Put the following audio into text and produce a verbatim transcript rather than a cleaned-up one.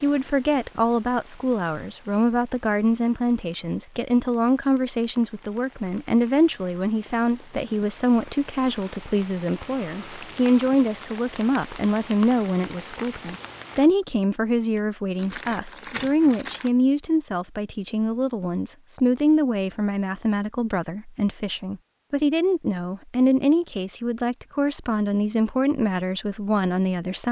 He would forget all about school hours, roam about the gardens and plantations, get into long conversations with the workmen, and eventually, when he found that he was somewhat too casual to please his employer, he enjoined us to look him up and let him know when it was school time. Then he came for his year of waiting for us, during which he amused himself by teaching the little ones, smoothing the way for my mathematical brother, and fishing. But he didn't know, and in any case he would like to correspond on these important matters with one on the other side.